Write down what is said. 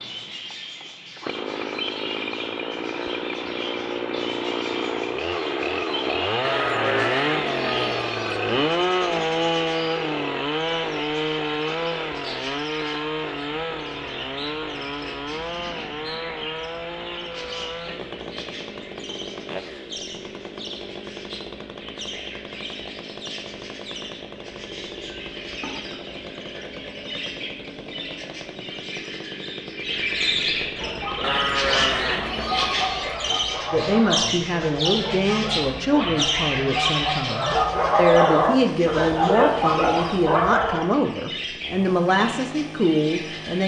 That they must be having a little dance or a children's party of some kind. There, that he had given them more fun if he had not come over, and the molasses had cooled, and they